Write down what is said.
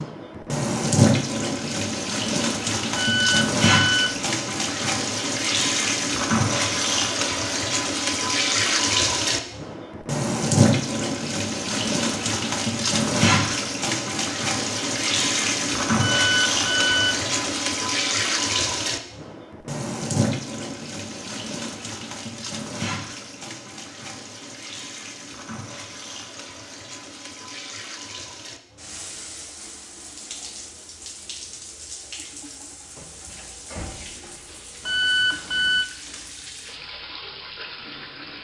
(no speech)